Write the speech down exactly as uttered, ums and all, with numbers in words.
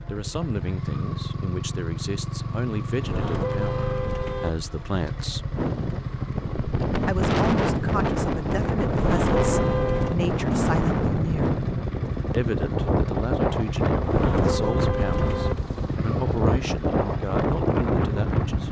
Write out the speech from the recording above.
There are some living things in which there exists only vegetative power, as the plants. I was almost conscious of a definite presence, nature silently near. Evident that the latter two genera, with the soul's powers, have an operation in regard not merely to that which is